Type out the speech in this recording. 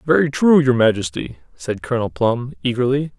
"Very true, your Majesty," said Colonel Plum, eagerly.